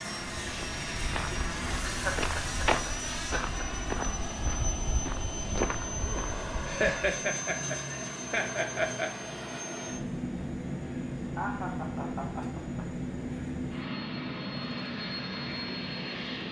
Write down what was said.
(no speech)